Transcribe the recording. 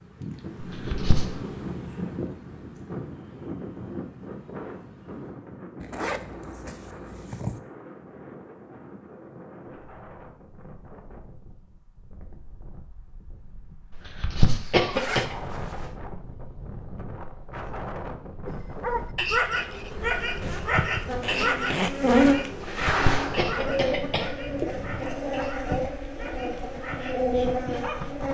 (no speech)